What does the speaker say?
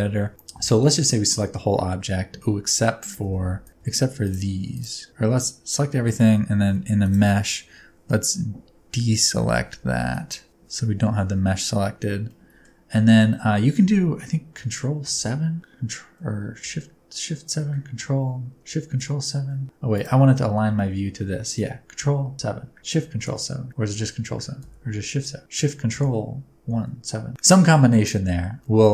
editor. So let's just say we select the whole object, except for these. Or let's select everything, and then in the mesh, let's deselect that so we don't have the mesh selected. And then you can do, I think, Control-7 or Shift-7, Shift-Control-7. Oh wait, I wanted to align my view to this. Yeah, Control-7, Shift-Control-7. Or is it just Control-7? Or just Shift-7? Shift-Control-1-7. Some combination there will